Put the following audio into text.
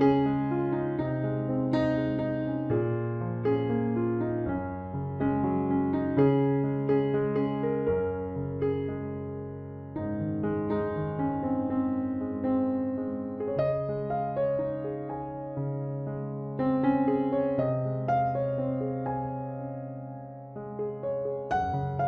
(no speech)